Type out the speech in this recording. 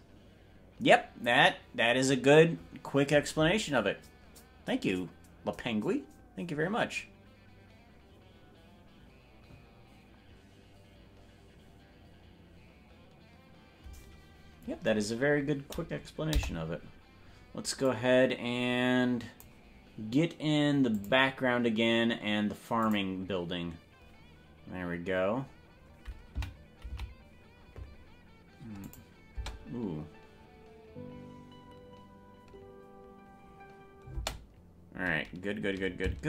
Yep, that is a good, quick explanation of it. Thank you, LaPengui. Thank you very much. Yep, that is a very good, quick explanation of it. Let's go ahead and get in the background again and the farming building. There we go. Ooh. Alright, good.